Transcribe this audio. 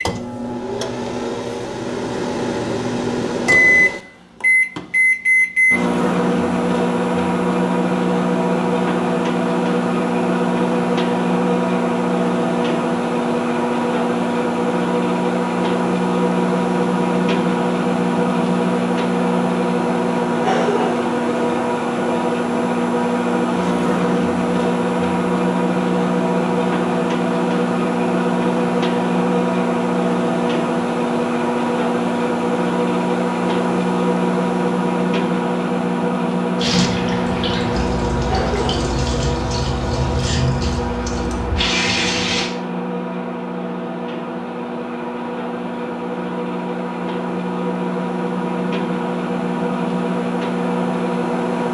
(no speech)